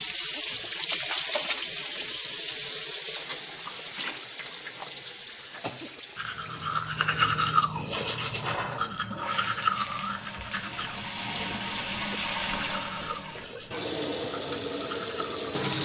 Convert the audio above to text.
(no speech)